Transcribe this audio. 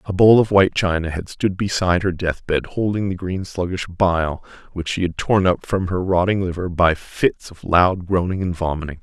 A bowl of white china had stood beside her deathbed, holding the green sluggish bile which she had torn up from her rotting liver by fits of loud groaning and vomiting.